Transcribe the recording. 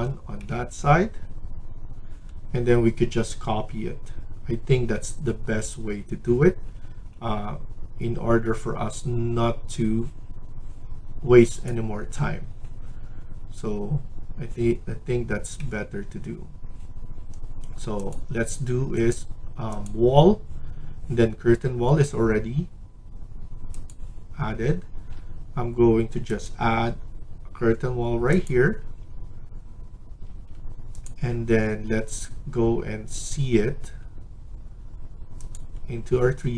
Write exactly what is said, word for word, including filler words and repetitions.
on that side, and then we could just copy it. I think that's the best way to do it uh, in order for us not to waste any more time. So I think I think that's better to do. So let's do is um, wall, and then curtain wall is already added. I'm going to just add a curtain wall right here, and then let's go and see it into our three